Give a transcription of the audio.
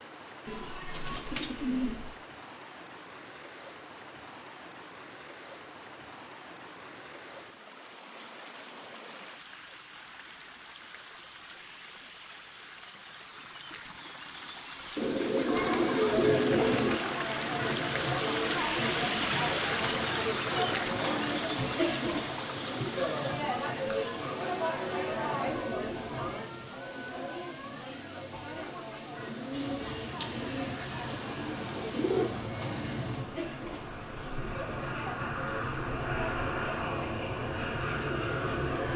(no speech)